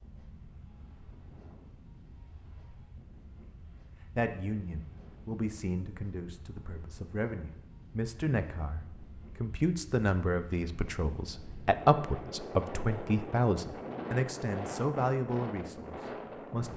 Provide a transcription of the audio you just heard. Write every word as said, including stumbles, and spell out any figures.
That union will be seen to conduce to the purpose of revenue. Mister Neckar computes the number of these patrols at upwards of twenty thousand. An extent so valuable a resource must